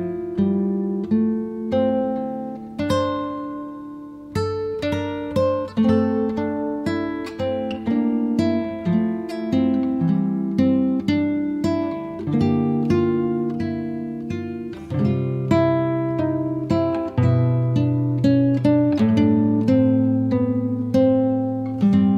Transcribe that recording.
(no speech)